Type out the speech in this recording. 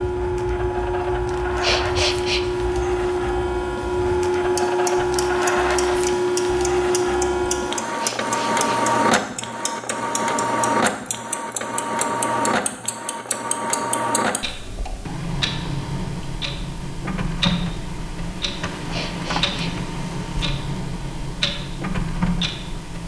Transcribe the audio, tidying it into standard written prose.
(no speech)